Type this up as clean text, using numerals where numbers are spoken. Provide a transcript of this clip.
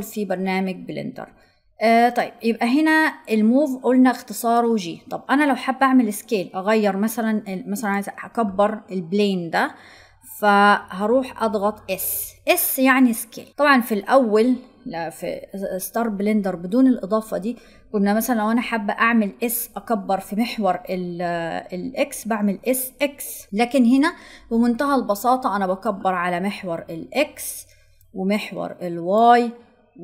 في برنامج بلندر. طيب يبقى هنا الموف قلنا اختصاره جي. طب انا لو حابه اعمل سكيل، اغير مثلا عايزه اكبر البلين ده، فهروح اضغط اس يعني سكيل. طبعا في الاول في ستار بلندر بدون الاضافه دي كنا مثلا لو انا حابه اعمل اكبر في محور الاكس بعمل اكس، لكن هنا بمنتهى البساطه انا بكبر على محور الاكس ومحور الواي